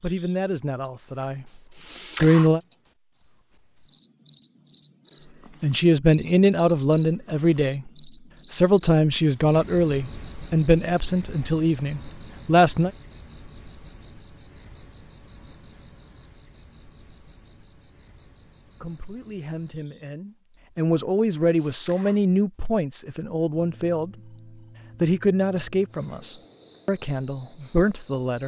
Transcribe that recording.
But even that is not all, said I. During the and she has been in and out of London every day. Several times she has gone out early and been absent until evening. Last night completely hemmed him in and was always ready with so many new points if an old one failed that he could not escape from us. A candle burnt the letter